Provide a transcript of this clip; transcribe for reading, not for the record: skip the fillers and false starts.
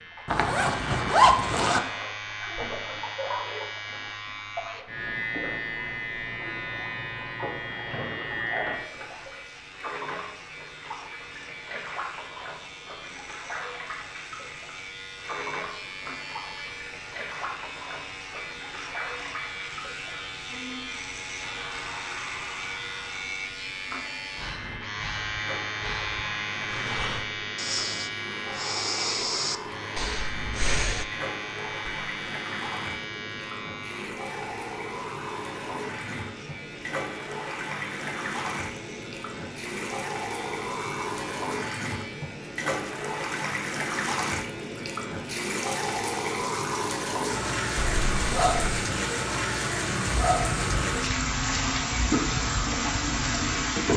(no speech)